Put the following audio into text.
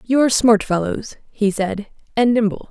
"You're smart fellows," he said, "and nimble.